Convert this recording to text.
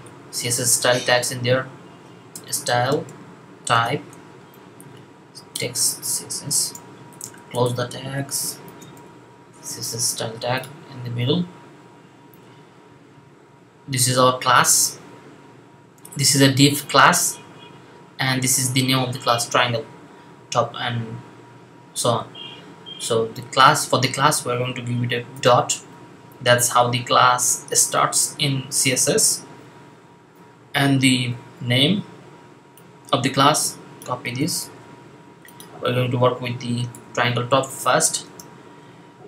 CSS style tags in there. Style type text CSS. Close the tags. CSS style tag in the middle. This is our class. This is a div class, and this is the name of the class, triangle top, and so on. So the class, for the class we're going to give it a dot. That's how the class starts in CSS. And the name of the class, copy this. We're going to work with the triangle top first.